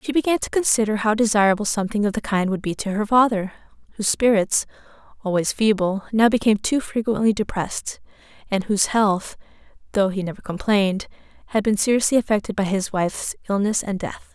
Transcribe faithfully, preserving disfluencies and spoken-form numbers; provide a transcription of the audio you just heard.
She began to consider how desirable something of the kind would be to her father, whose spirits, always feeble, now became too frequently depressed, and whose health, though he never complained, had been seriously affected by his wife's illness and death.